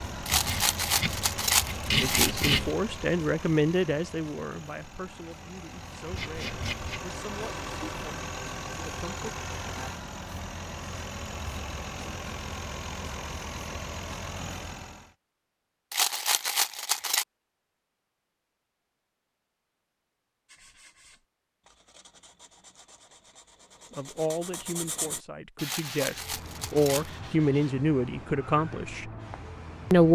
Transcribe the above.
It is enforced and recommended as they were by a personal beauty so rare and somewhat simple to the comfort of the habit. Of all that human foresight could suggest, or human ingenuity could accomplish.